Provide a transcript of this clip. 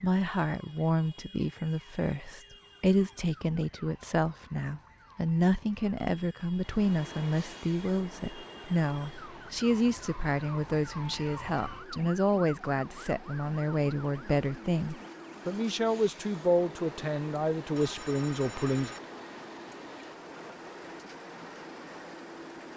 My heart warmed to thee from the first. It has taken thee to itself now, and nothing can ever come between us unless thee wills it." No, she is used to parting with those whom she has helped, and is always glad to set them on their way toward better things. But Michel was too bold to attend either to whisperings or pullings.